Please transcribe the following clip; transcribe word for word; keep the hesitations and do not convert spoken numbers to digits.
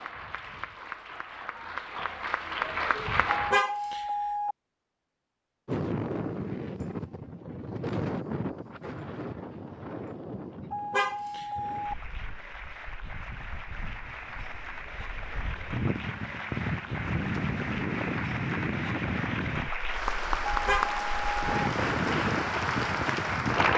(no speech)